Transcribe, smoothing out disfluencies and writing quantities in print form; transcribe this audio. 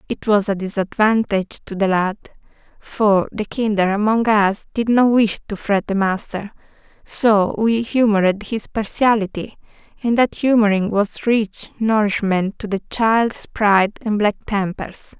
It was a disadvantage to the lad, for the kinder among us did not wish to fret the master, so we humoured his partiality, and that humouring was rich nourishment to the child's pride and black tempers.